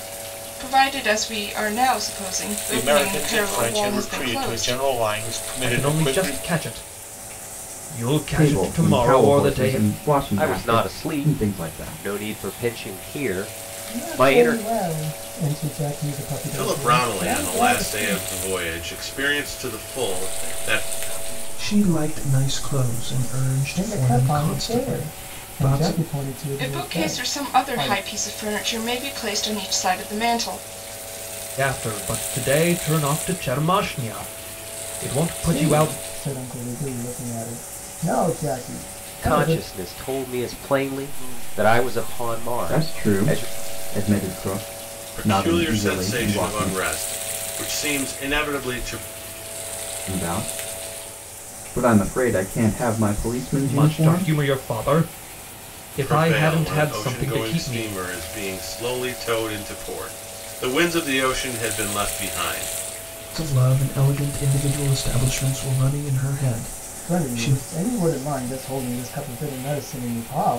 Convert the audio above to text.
Provided, as we are now supposing, the Americans and French had retreated to a general line which permitted I can only just catch it. You'll catch it tomorrow or the day. I was not asleep. Things like that. No need for pinching here. My Philip Brownlee, on the last day of the voyage, experienced to the full that she liked nice clothes and urged for them constantly. A bookcase or some other high piece of furniture may be placed on each side of the mantel. After, but today turn off to Chermashnya. It won't put you out. Said Uncle Lee, looking at it. No, Jackie. Consciousness told me as plainly that I was upon Mars. That's true, admitted Crook. Peculiar sensation of unrest, which seems inevitably to... About. But I'm afraid I can't have my policeman's uniform. Much to humor your father. If I hadn't had something to keep me... steamer is being slowly towed into port. The winds of the ocean had been left behind. Of love and elegant individual establishments were running in her head. Anyone in mind just holding this cup of bitter medicine in your paw.